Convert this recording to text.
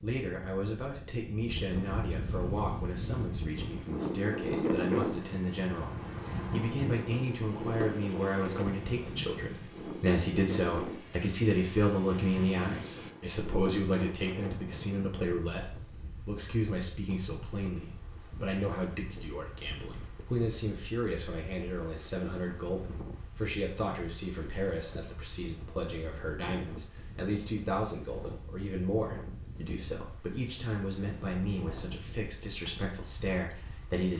Later, I was about to take Misha and Nadia for a walk when a summons reached me from the staircase that I must attend the general. He began by deigning to inquire of me where I was going to take the children. And as he did so, I could see that he failed to look me in the eyes. "I suppose you would like to take them to the casino to play roulette? You'll excuse my speaking so plainly, but I know how addicted you are to gambling." Polina seemed furious when I handed her only 700 gulden, for she had thought to receive from Paris, as the proceeds of the pledging of her diamonds, at least 2,000 gulden, or even more, to do so. But each time was met by me with such a fixed, disrespectful stare that he